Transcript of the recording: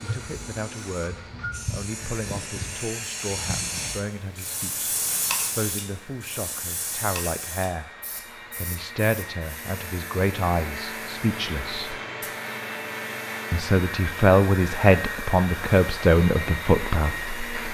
He took it without a word, only pulling off his tall straw hat and throwing it at his feet, exposing the full shock of tow-like hair. Then he stared at her out of his great eyes, speechless, and so that he fell with his head upon the curbstone of the footpath.